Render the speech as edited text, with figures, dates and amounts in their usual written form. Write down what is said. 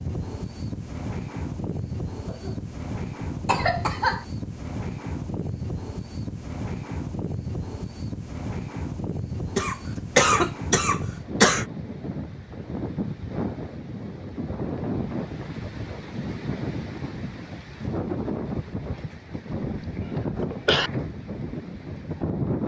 (no speech)